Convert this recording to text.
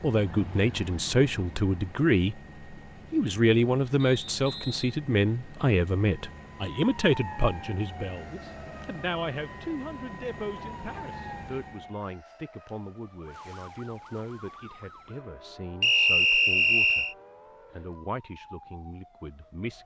Although good-natured and social to a degree, he was really one of the most self-conceited men I ever met. I imitated Punch and his bells, and now I have 200 depots in Paris. Dirt was lying thick upon the woodwork, and I do not know that it had ever seen soap or water, and a whitish-looking liquid, mist